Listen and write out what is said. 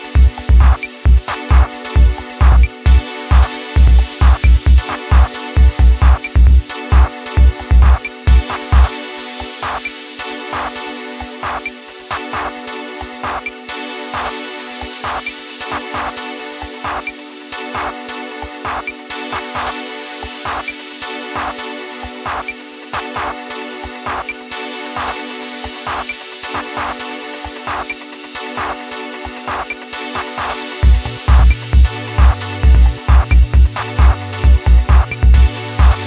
(no speech)